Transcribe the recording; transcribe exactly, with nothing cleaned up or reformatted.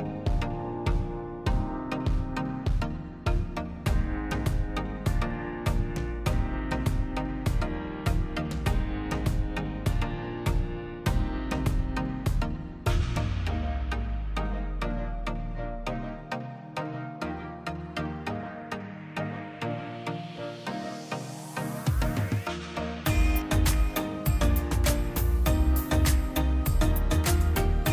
(no speech)